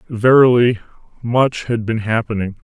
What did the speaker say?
Verily, much had been happening.